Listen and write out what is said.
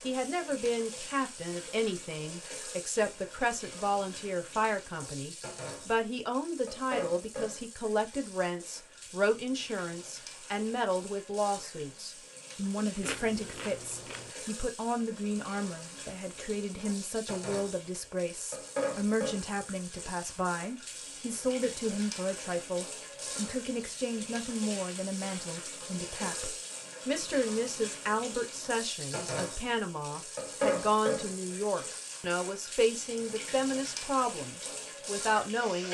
He had never been captain of anything except the Crescent Volunteer Fire Company, but he owned the title because he collected rents, wrote insurance, and meddled with lawsuits. In one of his frantic fits, he put on the green armor that had created him such a world of disgrace. A merchant happening to pass by, he sold it to him for a trifle, and took in exchange nothing more than a mantle and a cap. Mr. and Mrs. Albert Sessions of Panama had gone to New York. Anna was facing the feminist problem without knowing